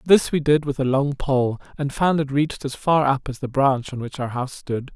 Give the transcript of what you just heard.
This we did with a long pole, and found it reached as far up as the branch on which our house stood.